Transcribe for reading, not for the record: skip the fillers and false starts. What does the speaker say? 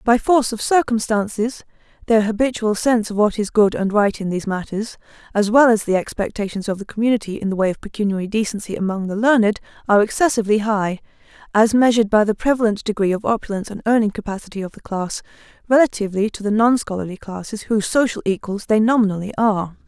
By force of circumstances, their habitual sense of what is good and right in these matters, as well as the expectations of the community in the way of pecuniary decency among the learned, are excessively high, as measured by the prevalent degree of opulence and earning capacity of the class, relatively to the non-scholarly classes whose social equals they nominally are.